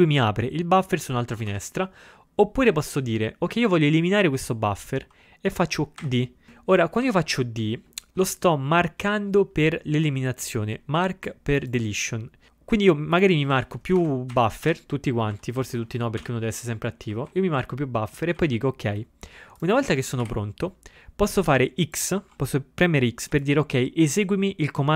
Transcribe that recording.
Lui mi apre il buffer su un'altra finestra. Oppure posso dire, ok, io voglio eliminare questo buffer e faccio D. Ora, quando io faccio D, lo sto marcando per l'eliminazione, mark per deletion. Quindi io magari mi marco più buffer, tutti quanti, forse tutti no perché uno deve essere sempre attivo. Io mi marco più buffer e poi dico ok, una volta che sono pronto posso fare X, posso premere X per dire ok, eseguimi il comando